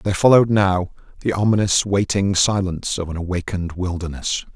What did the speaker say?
There followed now the ominous waiting silence of an awakened wilderness.